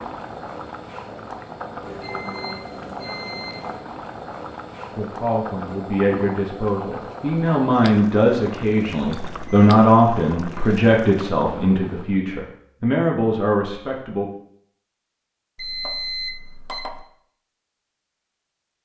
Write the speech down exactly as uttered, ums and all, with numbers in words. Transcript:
The Falcon will be at your disposal. Female mind does occasionally, though not often, project itself into the future. The Marrables are respectable